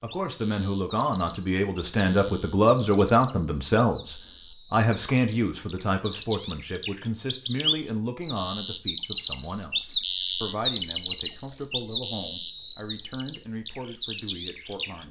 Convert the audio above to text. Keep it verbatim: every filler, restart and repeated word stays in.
Of course, the men who look on ought to be able to stand up with the gloves or without them themselves. I have scant use for the type of sportsmanship which consists merely in looking on at the feats of someone else. Providing them with a comfortable little home, I returned and reported for duty at Fort Larned.